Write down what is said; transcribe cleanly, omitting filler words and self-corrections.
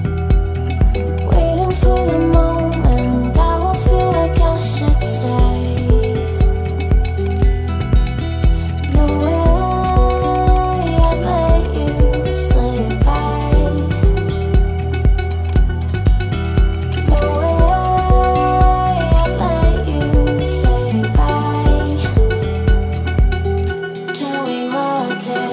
Waiting for the moment, I won't feel like I should stay. No way I'd let you slip by. No way I'd let you say bye. Can we rotate?